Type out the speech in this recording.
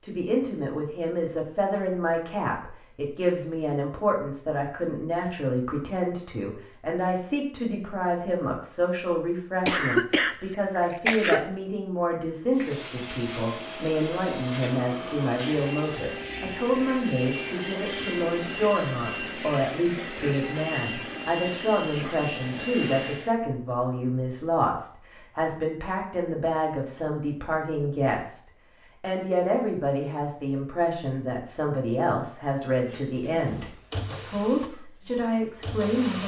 To be intimate with him is a feather in my cap; it gives me an importance that I couldn't naturally pretend to, and I seek to deprive him of social refreshment because I fear that meeting more disinterested people may enlighten him as to my real motive. I told my maid to give it to Lord Dornoch, or at least to his man. I've a strong impression, too, that the second volume is lost, has been packed in the bag of some departing guest. And yet everybody has the impression that somebody else has read to the end. Suppose, should I explain what